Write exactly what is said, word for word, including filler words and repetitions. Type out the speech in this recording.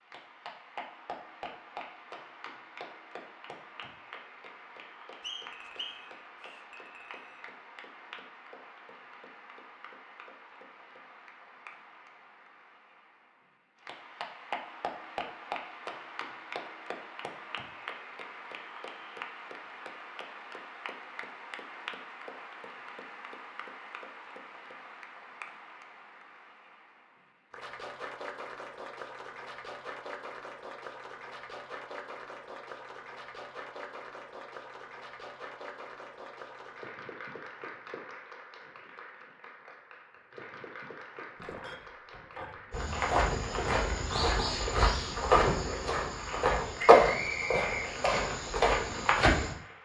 (no speech)